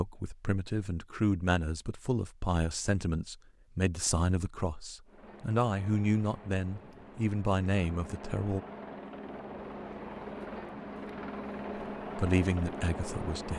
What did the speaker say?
with primitive and crude manners, but full of pious sentiments, made the sign of the cross, and I, who knew not then, even by name, of the terrible, believing that Agatha was dead.